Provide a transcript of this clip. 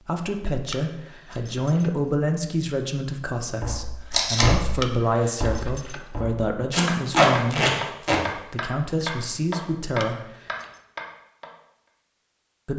After Pétr had joined Obolensky's regiment of Cossacks and left for Belaya Circle, where that regiment was training, the countess was seized with terror.